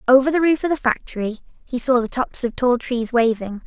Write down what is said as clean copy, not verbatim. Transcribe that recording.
Over the roof of the factory, he saw the tops of tall trees waving,